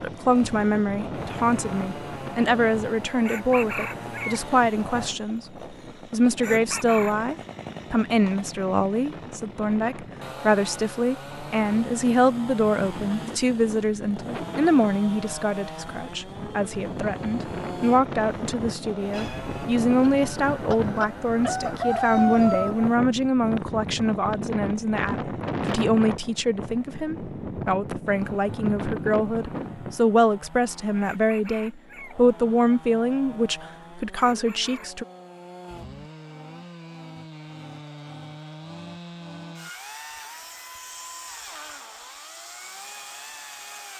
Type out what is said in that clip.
It clung to my memory, it haunted me, and ever as it returned it bore with it the disquieting questions. Was Mr. Graves still alive? "Come in, Mr. Lawley," said Thorndyke, rather stiffly, and, as he held the door open, the two visitors entered. In the morning he discarded his crutch, as he had threatened, and walked out into the studio, using only a stout old blackthorn stick he had found one day when rummaging among a collection of odds and ends in the attic. Could he only teach her to think of him? Not with the frank liking of her girlhood, so well expressed to him that very day, but with the warm feeling which could cause her cheeks to